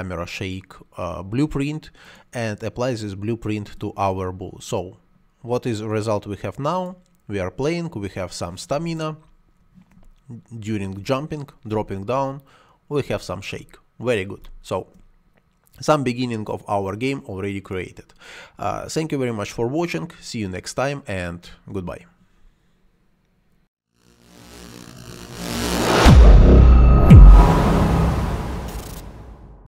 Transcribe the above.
camera shake blueprint and apply this blueprint to our bull. So what is the result we have now? We are playing, we have some stamina. During jumping, dropping down, we have some shake. Very good. So some beginning of our game already created. Thank you very much for watching. See you next time and goodbye.